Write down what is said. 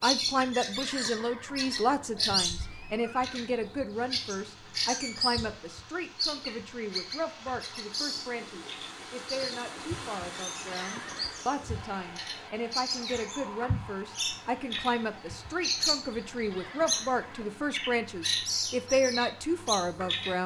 I've climbed up bushes and low trees lots of times, and if I can get a good run first, I can climb up the straight trunk of a tree with rough bark to the first branches, if they are not too far above ground, lots of times. And if I can get a good run first, I can climb up the straight trunk of a tree with rough bark to the first branches, if they are not too far above ground.